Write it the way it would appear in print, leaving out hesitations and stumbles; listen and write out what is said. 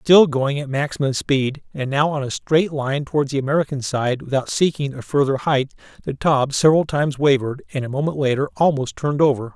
still going at maximum speed and now on a straight line towards the American side without seeking a further height, the Taube several times wavered and a moment later almost turned over.